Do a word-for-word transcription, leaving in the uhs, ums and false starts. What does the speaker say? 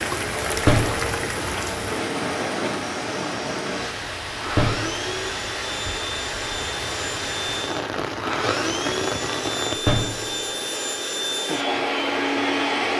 (no speech)